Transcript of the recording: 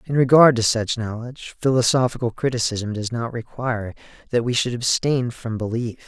In regard to such knowledge, philosophical criticism does not require that we should abstain from belief.